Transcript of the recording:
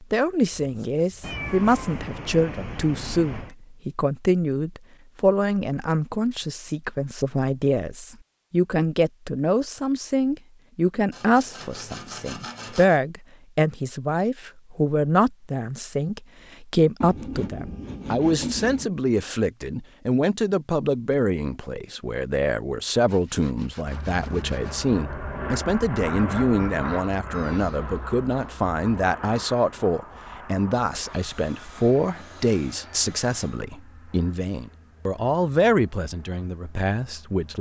The only thing is, we mustn't have children too soon, he continued, following an unconscious sequence of ideas. You can get to know something, you can ask for something. Berg and his wife, who were not dancing, came up to them. I was sensibly afflicted and went to the public burying place, where there were several tombs like that which I had seen. I spent the day in viewing them one after another, but could not find that I sought for, and thus I spent 4 days successively in vain. Were all very pleasant during the repast, which